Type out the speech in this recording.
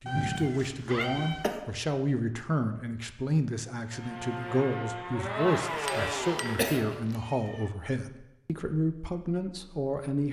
Do you still wish to go on, or shall we return and explain this accident to the girls whose voices I certainly hear in the hall overhead? Secret repugnance or any